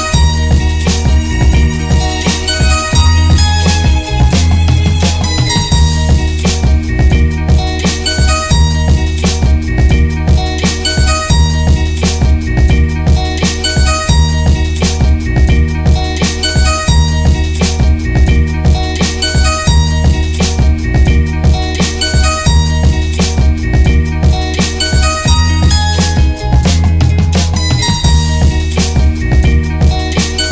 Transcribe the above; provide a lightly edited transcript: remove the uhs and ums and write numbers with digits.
(no speech)